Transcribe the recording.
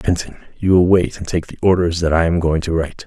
Hinton, you will wait and take the orders that I am going to write.